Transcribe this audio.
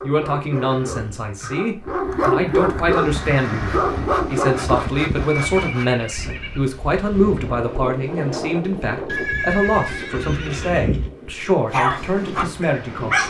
You are talking nonsense, I see, and I don't quite understand you, he said softly, but with a sort of menace. He was quite unmoved by the parting, and seemed, in fact, at a loss for something to say. Short, I turned to Smerdyakov.